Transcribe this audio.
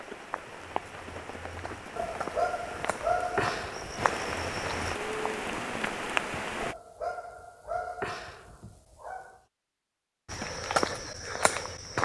(no speech)